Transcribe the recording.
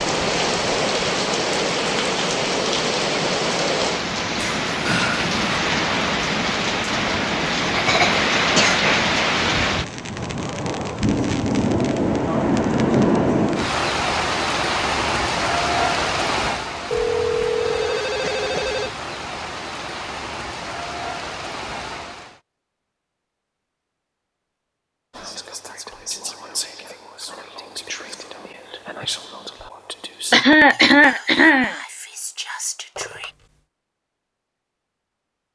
I shall not allow him to do so. Life is just a dream.